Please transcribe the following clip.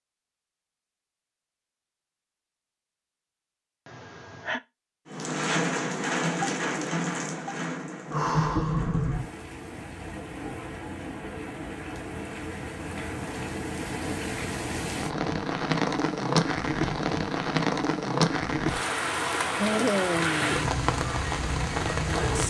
(no speech)